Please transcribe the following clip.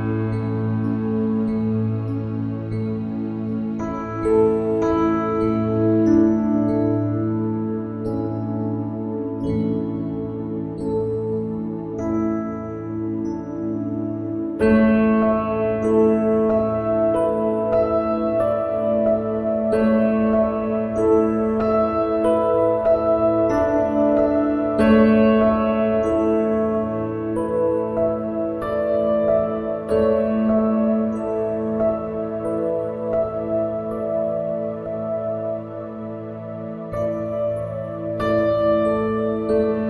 (no speech)